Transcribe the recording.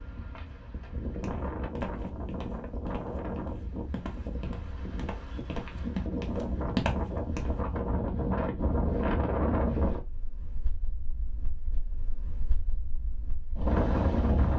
(no speech)